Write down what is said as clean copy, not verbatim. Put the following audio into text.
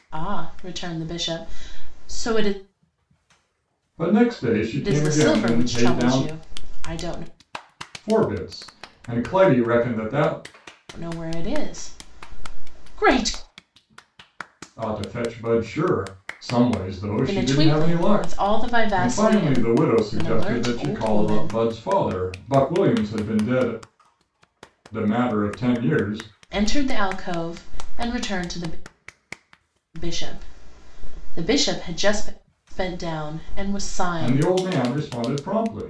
Ah, returned the bishop. So it is. But next day she came again and paid down you. I don't know. 4 bits. And Cleggy reckoned that I don't know where it is. Great! Ought to fetch Bud sure. Some ways, though, she didn't have any luck. With all the vivacity and finally, the widow suggested that she call up Bud's father. Buck Williams had been dead the matter of 10 years. Entered the alcove and returned to the bishop. The bishop had just bent down and was sighing. And the old man responded promptly.